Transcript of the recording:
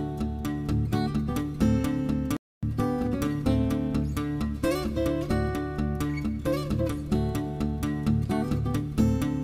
(no speech)